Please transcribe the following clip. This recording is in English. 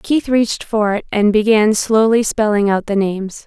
Keith reached for it and began slowly spelling out the names.